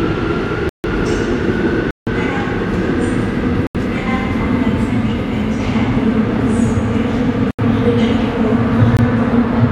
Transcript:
(no speech)